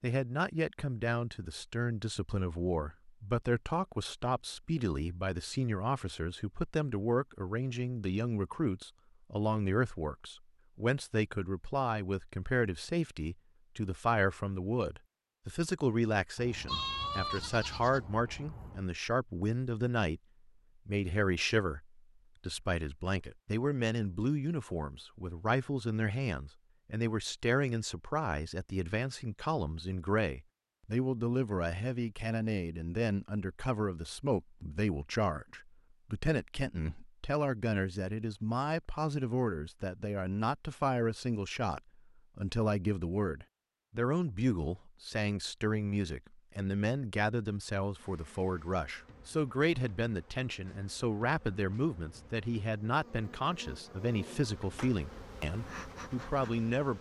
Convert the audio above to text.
They had not yet come down to the stern discipline of war, but their talk was stopped speedily by the senior officers who put them to work arranging the young recruits along the earthworks, whence they could reply with comparative safety to the fire from the wood. The physical relaxation, after such hard marching and the sharp wind of the night, made Harry shiver, despite his blanket. They were men in blue uniforms with rifles in their hands, and they were staring in surprise at the advancing columns in gray. They will deliver a heavy cannonade, and then, under cover of the smoke, they will charge. Lieutenant Kenton, tell our gunners that it is my positive orders that they are not to fire a single shot until I give the word." Their own bugle sang stirring music, and the men gathered themselves for the forward rush. So great had been the tension and so rapid their movements that he had not been conscious of any physical feeling, and, who probably never